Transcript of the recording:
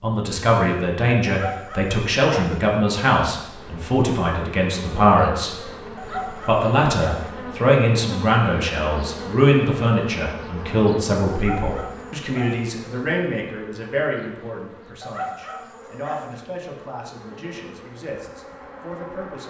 On the discovery of their danger, they took shelter in the governor's house and fortified it against the pirates. But the latter, throwing in some Grando shells, ruined the furniture and killed several people. In communities, the rainmaker is a very important personage, and often a special class of magicians exists for the purpose